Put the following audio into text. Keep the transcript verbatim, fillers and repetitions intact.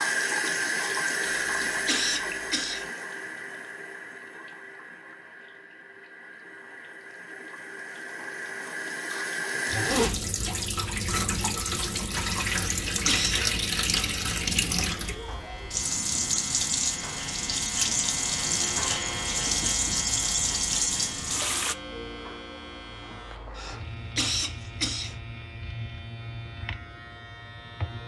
(no speech)